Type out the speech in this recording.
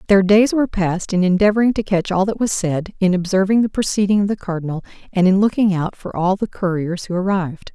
Their days were passed in endeavoring to catch all that was said, in observing the proceeding of the cardinal, and in looking out for all the couriers who arrived.